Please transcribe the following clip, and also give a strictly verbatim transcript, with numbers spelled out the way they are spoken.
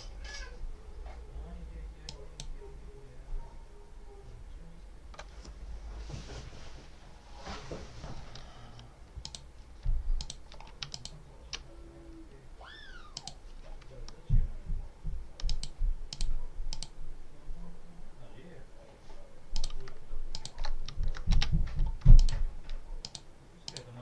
(no speech)